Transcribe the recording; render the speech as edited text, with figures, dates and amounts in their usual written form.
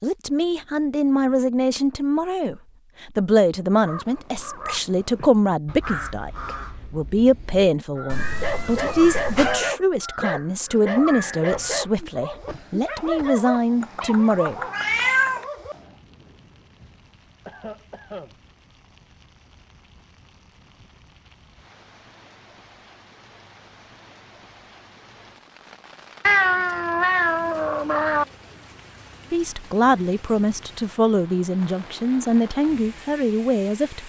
Let me hand in my resignation tomorrow. The blow to the management, especially to Comrade Bickersdyke, will be a painful one, but it is the truest kindness to administer it swiftly. Let me resign tomorrow. Beast gladly promised to follow these injunctions, and the Tengu hurried away as if to